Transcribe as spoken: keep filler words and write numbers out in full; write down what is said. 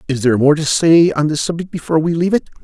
Is there more to say on this subject before we leave it?